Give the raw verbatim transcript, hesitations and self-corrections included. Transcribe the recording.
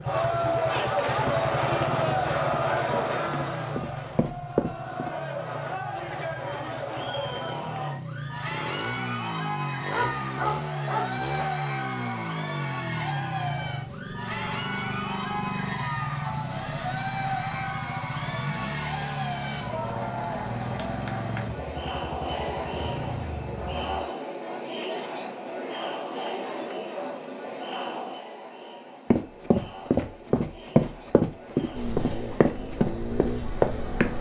(no speech)